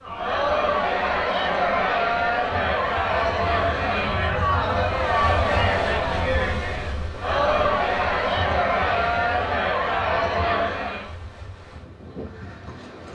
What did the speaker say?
(no speech)